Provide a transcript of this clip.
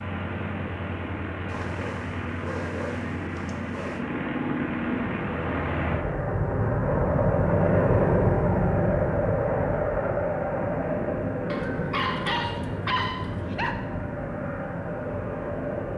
(no speech)